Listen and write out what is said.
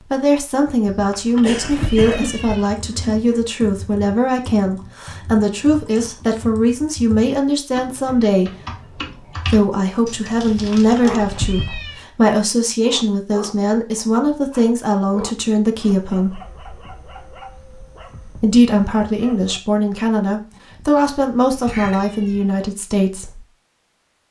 But there's something about you makes me feel as if I'd like to tell you the truth whenever I can. And the truth is that for reasons you may understand someday, though I hope to heaven you'll never have to, my association with those men is one of the things I long to turn the key upon. Indeed, I'm partly English, born in Canada, though I've spent most of my life in the United States.